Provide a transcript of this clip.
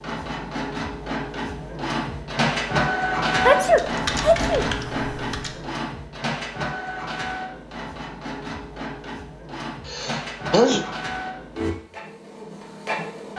(no speech)